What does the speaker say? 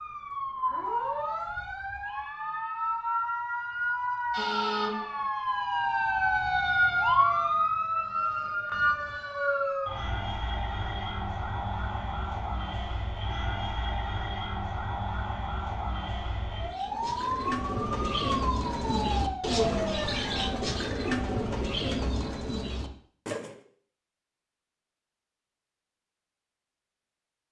(no speech)